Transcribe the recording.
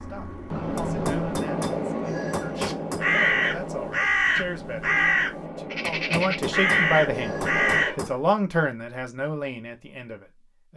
Stop. I'll sit down on that. That's all right. Chair's better. I want to shake you by the hand. It's a long turn that has no lane at the end of it.